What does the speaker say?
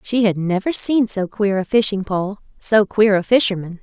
She had never seen so queer a fishing pole, so queer a fisherman.